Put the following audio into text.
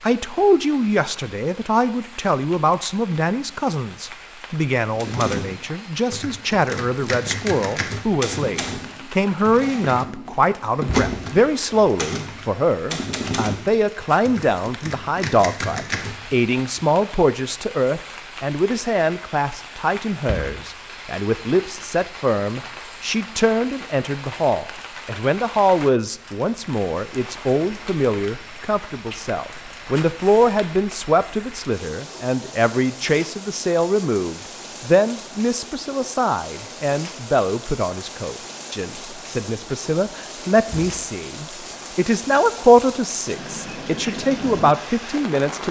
"I told you yesterday that I would tell you about some of Danny's cousins," began Old Mother Nature, just as Chatterer the Red Squirrel, who was late, came hurrying up quite out of breath. Very slowly, for her, Anthea climbed down from the high dogcart, aiding Small Porges to earth, and with his hand clasped tight in hers, and with lips set firm, she turned and entered the hall. And when the hall was once more its old familiar, comfortable self, when the floor had been swept of its litter, and every trace of the sail removed, then Miss Priscilla sighed, and Bellew put on his coat. "said Miss Priscilla. "Let me see. It is now 5:45. It should take you about 15 minutes to